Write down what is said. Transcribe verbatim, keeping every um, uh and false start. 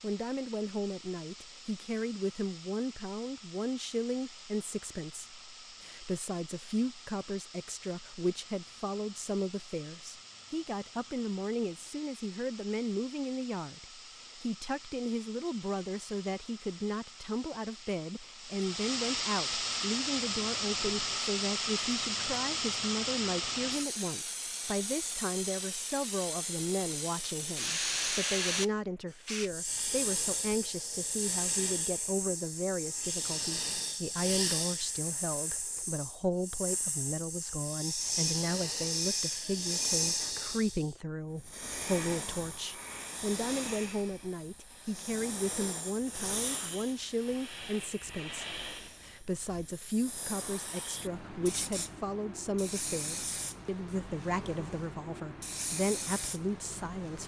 When Diamond went home at night, he carried with him one pound, one shilling, and sixpence, besides a few coppers extra which had followed some of the fares. He got up in the morning as soon as he heard the men moving in the yard. He tucked in his little brother so that he could not tumble out of bed, and then went out, leaving the door open so that if he should cry, his mother might hear him at once. By this time there were several of the men watching him, but they would not interfere. They were so anxious to see how he would get over the various difficulties. The iron door still held, but a whole plate of metal was gone, and now as they looked a figure came creeping through, holding a torch. When Diamond went home at night, he carried with him one pound, one shilling, and sixpence, besides a few coppers extra which had followed some of the fares, with the racket of the revolver. Then absolute silence